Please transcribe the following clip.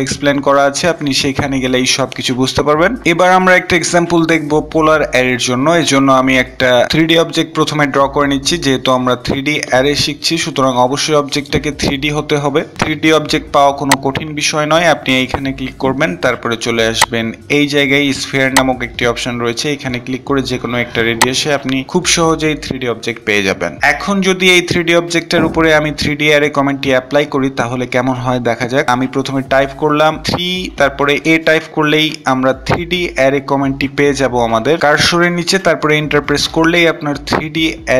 Explain করা আছে, আপনি সেখানে গেলে এই সব কিছু বুঝতে পারবেন। এবার আমরা একটা এক্সাম্পল দেখব পোলার অ্যারের জন্য। এর জন্য আমি একটা 3D অবজেক্ট প্রথমে ড্র করে নিচ্ছি। যেহেতু আমরা 3D অ্যারে শিখছি, সুতরাং অবশ্যই অবজেক্টটাকে 3D হতে হবে। 3D অবজেক্ট পাওয়া কোনো কঠিন বিষয় নয়। আপনি এইখানে ক্লিক করবেন, তারপরে চলে আসবেন এই জায়গায় স্ফিয়ার নামক একটি অপশন রয়েছে, এখানে ক্লিক করে যে কোনো একটা রেডিয়াসে আপনি খুব সহজেই 3D অবজেক্ট পেয়ে যাবেন। এখন যদি এই 3D অবজেক্টের উপরে আমি 3D অ্যারে কমান্ডটি অ্যাপ্লাই করি তাহলে কেমন হয় দেখা যাক। আমি প্রথমে টাইপ করলাম 3, তারপরে এ টাইপ করলেই আমরা 3D অ্যারে কমান্ডটি পেয়ে যাব আমাদের কার্সরের নিচে। তারপরে এন্টার প্রেস করলেই আপনার 3D